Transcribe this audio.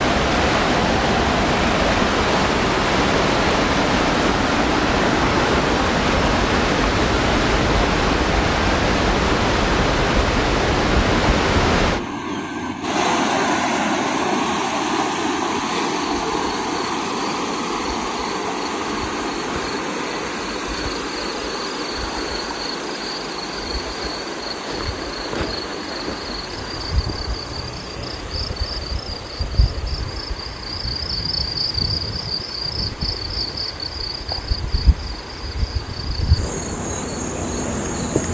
(no speech)